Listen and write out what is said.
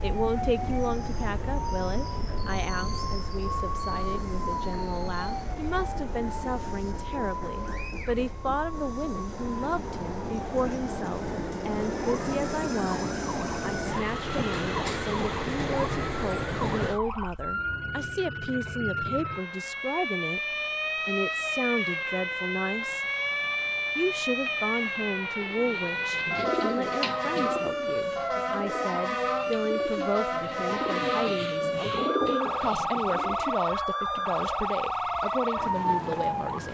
It won't take you long to pack up, will it?" I asked as we subsided with a general laugh. He must have been suffering terribly, but he thought of the women who loved him before himself, and busy as I was, I snatched a moment to send a few words of hope to the old mother. "I see a piece in the paper describing it, and it sounded dreadful nice. You should have gone home to Woolwich and let your friends help you," I said, feeling provoked with him for hiding himself. "It would cost anywhere from $2 to $50 per day, according to the Moodle Whale magazine.